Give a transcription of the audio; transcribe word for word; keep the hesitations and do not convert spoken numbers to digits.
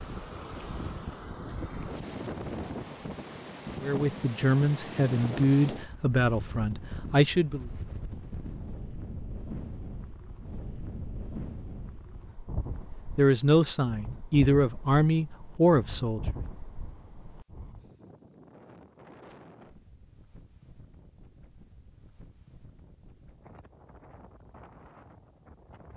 Wherewith the Germans have endued a battlefront. I should believe. There is no sign, either of army or of soldier.